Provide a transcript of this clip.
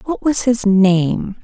What was his name?